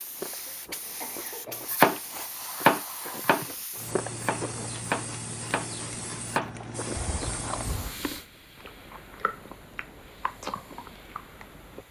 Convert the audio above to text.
(no speech)